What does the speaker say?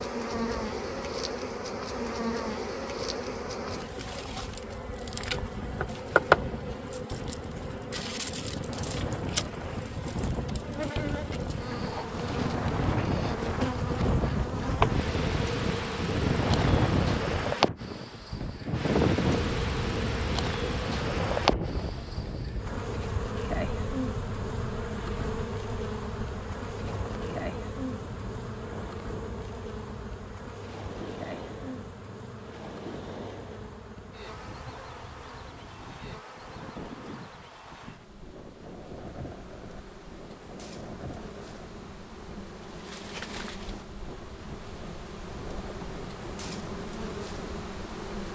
(no speech)